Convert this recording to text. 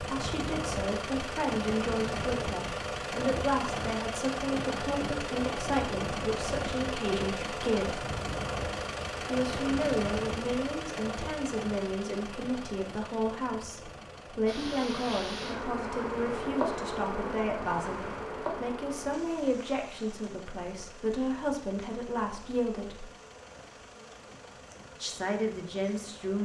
As she did so, her friend enjoyed it with her, and at last they had something of the comfort and excitement which such an occasion should give. He was familiar with millions and tens of millions in the committee of the whole house. Lady Glencora had positively refused to stop a day at Basil, making so many objections to the place that her husband had at last yielded. Sight of the gems strewn